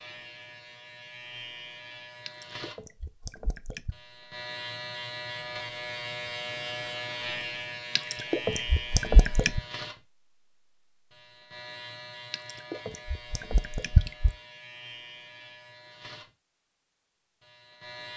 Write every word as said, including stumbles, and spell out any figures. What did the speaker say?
(no speech)